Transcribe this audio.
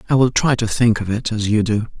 I will try to think of it as you do.